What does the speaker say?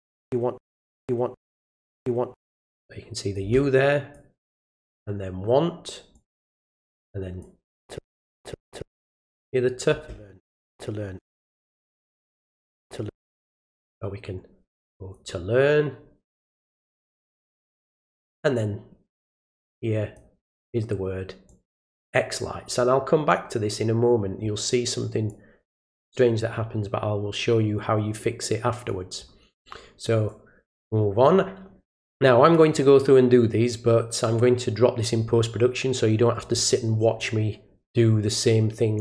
You can see the U there, and then want, and then hear the to learn. Or we can go to learn, and then here is the word X-Lights. And I'll come back to this in a moment. You'll see something strange that happens, but I will show you how you fix it afterwards. So move on. Now I'm going to go through and do these, but I'm going to drop this in post-production so you don't have to sit and watch me do the same thing